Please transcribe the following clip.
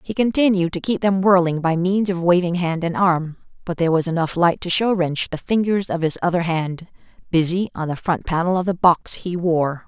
He continued to keep them whirling by means of waving hand and arm, but there was enough light to show Wrench the fingers of his other hand, busy on the front panel of the box he wore.